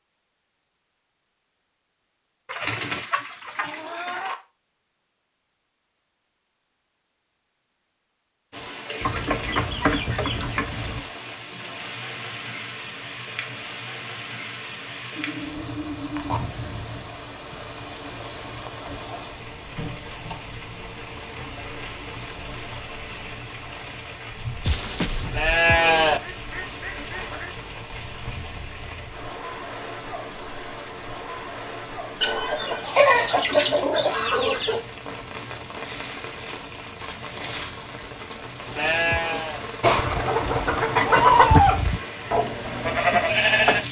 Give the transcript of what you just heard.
(no speech)